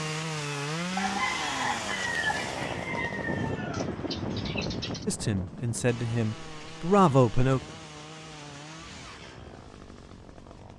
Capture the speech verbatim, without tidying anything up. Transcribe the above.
Kissed him and said to him, "Bravo, Pinocchio."